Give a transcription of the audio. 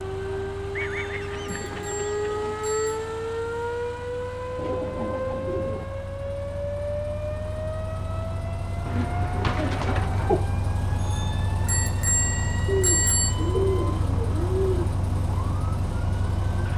(no speech)